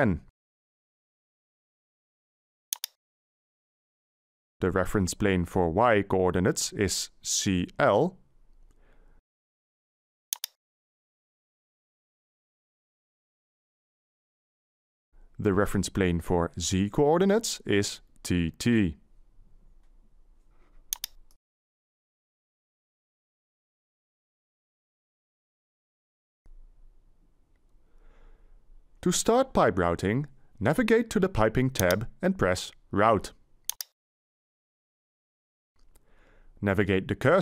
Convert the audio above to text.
The reference plane for y coordinates is CL. The reference plane for z coordinates is TT. To start pipe routing, navigate to the Piping tab and press Route. Navigate the cursor